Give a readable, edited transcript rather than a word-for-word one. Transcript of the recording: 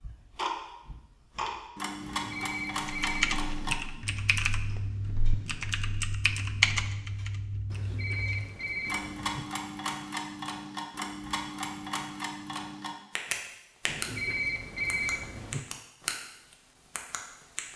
(no speech)